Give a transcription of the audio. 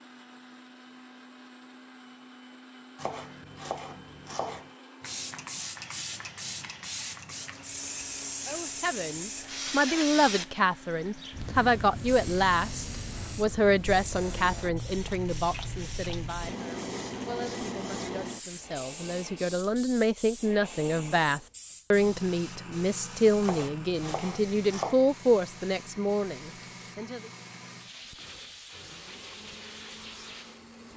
Oh, heavens! My beloved Catherine, have I got you at last? Was her address on Catherine's entering the box and sitting by her. Well, other people must judge for themselves, and those who go to London may think nothing of Bath. To meet Miss Tilney again continued in full force the next morning until